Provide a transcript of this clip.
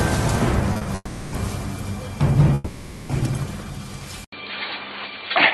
(no speech)